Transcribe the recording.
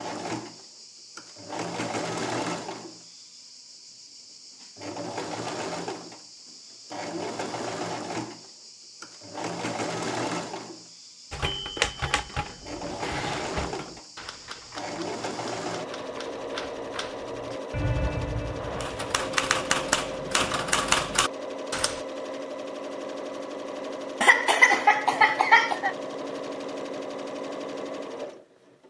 (no speech)